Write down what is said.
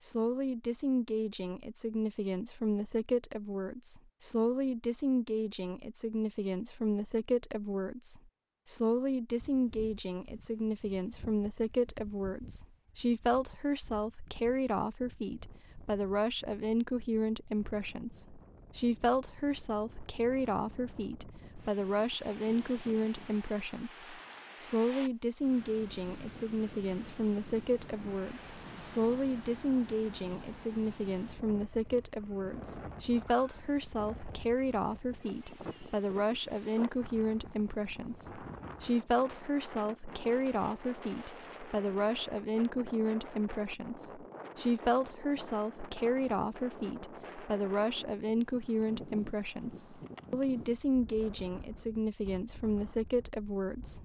slowly disengaging its significance from the thicket of words, slowly disengaging its significance from the thicket of words, slowly disengaging its significance from the thicket of words. She felt herself carried off her feet by the rush of incoherent impressions. She felt herself carried off her feet by the rush of incoherent impressions, slowly disengaging its significance from the thicket of words, slowly disengaging its significance from the thicket of words. She felt herself carried off her feet by the rush of incoherent impressions. She felt herself carried off her feet by the rush of incoherent impressions. She felt herself carried off her feet by the rush of incoherent impressions, slowly disengaging its significance from the thicket of words,